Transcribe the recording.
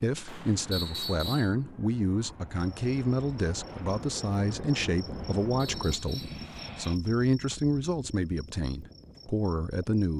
If, instead of a flat iron, we use a concave metal disc about the size and shape of a watch crystal, some very interesting results may be obtained. Horror at the news.